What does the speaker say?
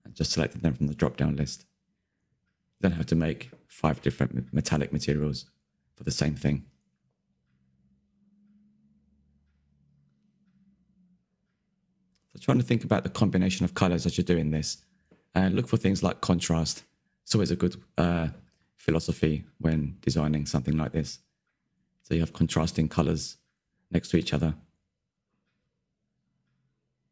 and just selected them from the drop-down list. Then how to make 5 different metallic materials for the same thing. So trying to think about the combination of colors as you're doing this, and look for things like contrast. It's always a good philosophy when designing something like this. So you have contrasting colors next to each other.